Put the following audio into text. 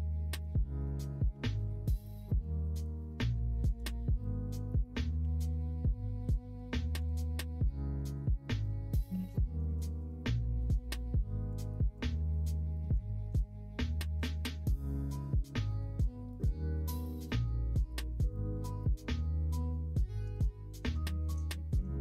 (no speech)